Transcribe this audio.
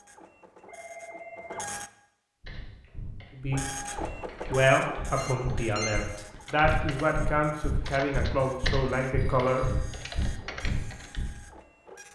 be well upon the alert. That is what comes with having a cloak so like the color